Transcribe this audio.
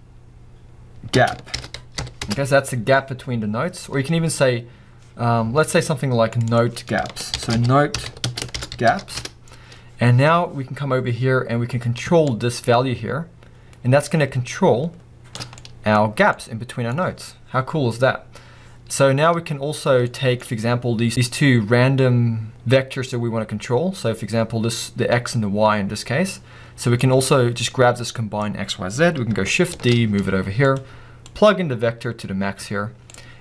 gap. Okay, so that's the gap between the notes. Or you can even say, let's say something like note gaps. So note gaps. And now we can come over here and we can control this value here. And that's going to control our gaps in between our notes. How cool is that? So now we can also take, for example, these two random vectors that we want to control. So for example, the X and the Y in this case. So we can also just grab this combine X, Y, Z. We can go Shift D, move it over here, plug in the vector to the max here.